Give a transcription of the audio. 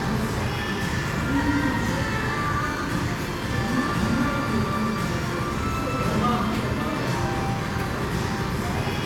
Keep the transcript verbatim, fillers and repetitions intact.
(no speech)